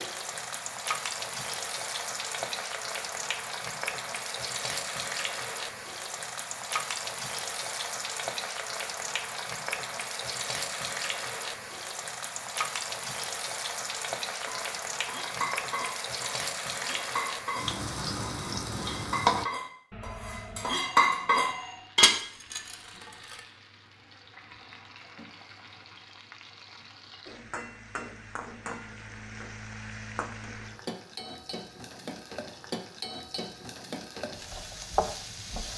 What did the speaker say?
(no speech)